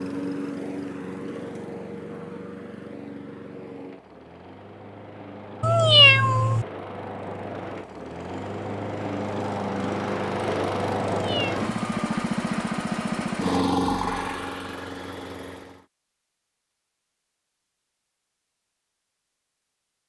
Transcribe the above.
(no speech)